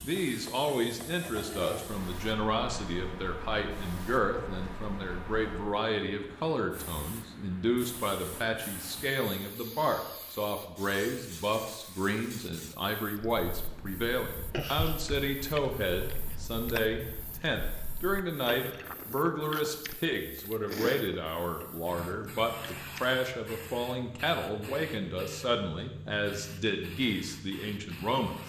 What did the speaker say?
These always interest us from the generosity of their height and girth and from their great variety of color tones induced by the patchy scaling of the bark, soft grays, buffs, greens, and ivory whites prevailing. Pound City Towhead, Sunday, 10th. During the night, burglarious pigs would have raided our larder, but the crash of a falling kettle wakened us suddenly, as did geese the ancient Romans.